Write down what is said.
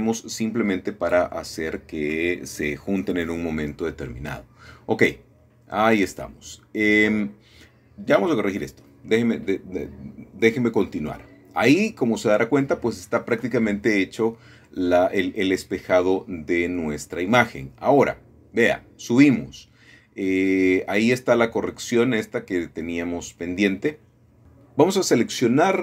simplemente para hacer que se junten en un momento determinado. Ok, ahí estamos. Ya vamos a corregir esto. Déjenme continuar. Ahí, como se dará cuenta, pues está prácticamente hecho el espejado de nuestra imagen. Ahora, vea, subimos. Ahí está la corrección esta que teníamos pendiente. Vamos a seleccionar